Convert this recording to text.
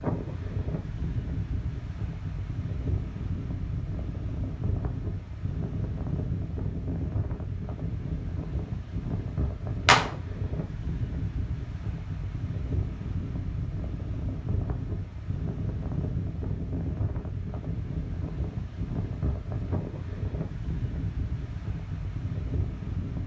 (no speech)